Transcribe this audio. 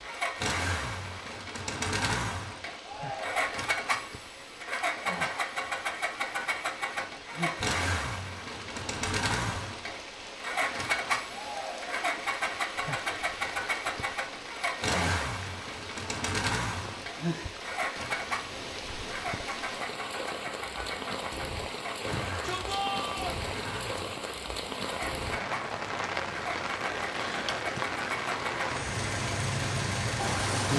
(no speech)